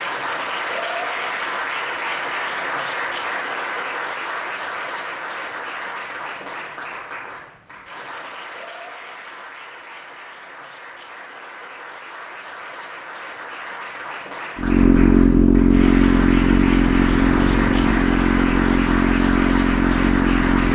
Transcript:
(no speech)